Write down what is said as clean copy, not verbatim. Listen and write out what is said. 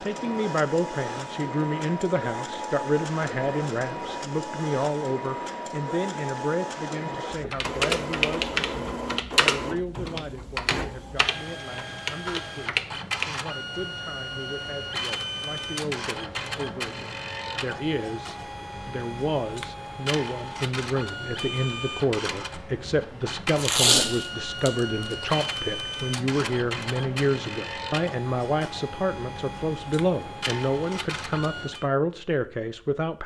Taking me by both hands, he drew me into the house, got rid of my hat and wraps, looked me all over, and then in a breath began to say how glad he was to see me, what a real delight it was to have got me at last under his roof, and what a good time we would have together, like the old days over again. There was no one in the room at the end of the corridor, except the skeleton that was discovered in the chalk pit when you were here many years ago. I and my wife's apartments are close below, and no one could come up the spiral staircase without